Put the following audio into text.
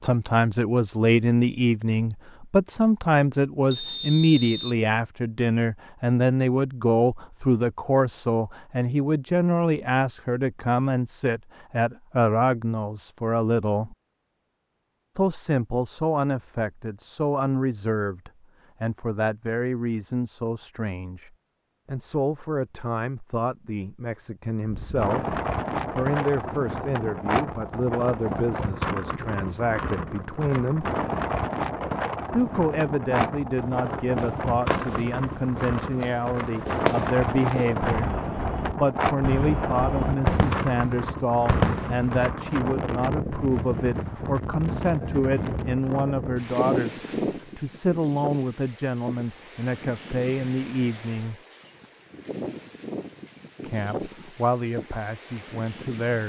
Sometimes it was late in the evening, but sometimes it was immediately after dinner, and then they would go through the Corso, and he would generally ask her to come and sit at Aragno's for a little. So simple, so unaffected, so unreserved, and for that very reason so strange. And so for a time thought the Mexican himself, for in their first interview but little other business was transacted between them. Duco evidently did not give a thought to the unconventionality of their behavior, but Cornélie thought of Mrs. van der Staal, and that she would not approve of it or consent to it in one of her daughters, to sit alone with a gentleman in a cafe in the evening camp while the Apaches went to theirs.